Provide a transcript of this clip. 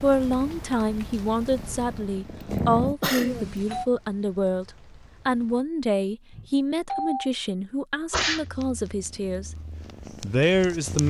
For a long time he wandered sadly all through the beautiful underworld, and one day he met a magician who asked him the cause of his tears. "There is the